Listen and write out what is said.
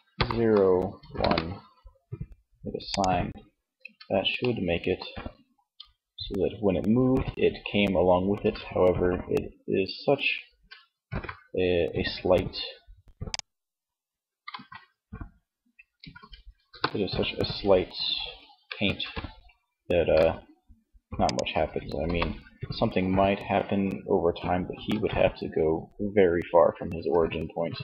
0, 1 with a sign. That should make it so that when it moved, it came along with it. However, it is such a slight paint that not much happens. I mean, something might happen over time, but he would have to go very far from his origin point.